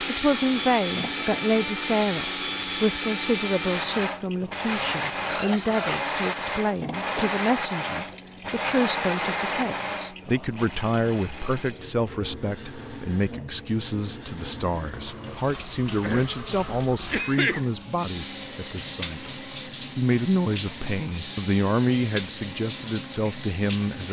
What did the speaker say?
It was in vain that Lady Sarah, with considerable circumlocution, endeavoured to explain to the messenger the true state of the case. They could retire with perfect self-respect and make excuses to the stars. Hart seemed to wrench itself almost free from his body at this sight. He made a noise of pain. The army had suggested itself to him as